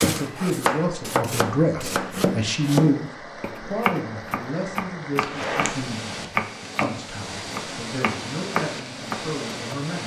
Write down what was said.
disappeared Russell off her dress as she moved far enough to lessen the distance between them. There was no evidence of her in her mouth.